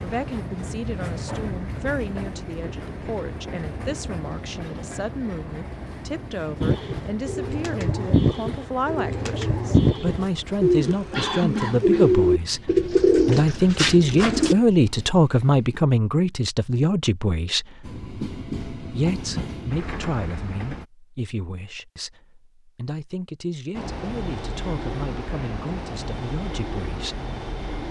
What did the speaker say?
Rebecca had been seated on a stool very near to the edge of the porch, and at this remark she made a sudden movement, tipped over, and disappeared into a clump of lilac bushes. But my strength is not the strength of the bigger boys, and I think it is yet early to talk of my becoming greatest of the Ojibways. Yet make trial of me, if you wish, and I think it is yet early to talk of my becoming greatest of the Ojibways.